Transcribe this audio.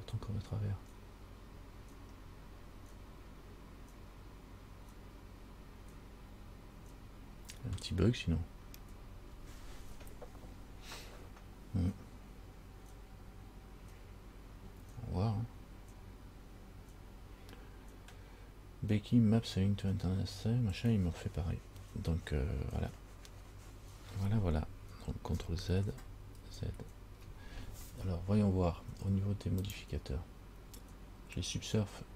Encore de travers. Un petit bug sinon. On va voir. Hein. Becky Maps Selling to Internet, machin, il me refait pareil. Donc voilà. Voilà. Donc CTRL Z. Alors voyons voir au niveau des modificateurs. J'ai Subsurf